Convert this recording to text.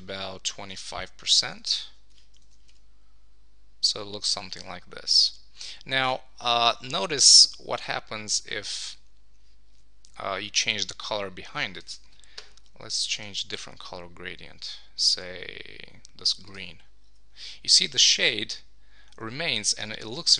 about 25%. So it looks something like this. Now notice what happens if you change the color behind it. Let's change different color gradient, say this green. You see the shade remains and it looks